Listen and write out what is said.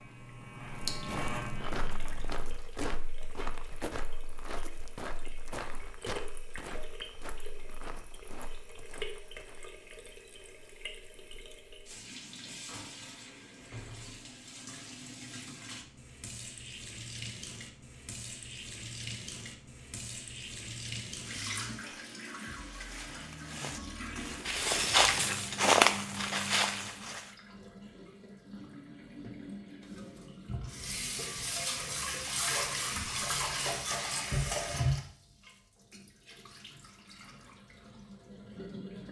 (no speech)